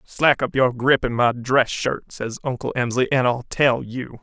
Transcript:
"Slack up your grip in my dress shirt," says Uncle Emsley, "and I'll tell you."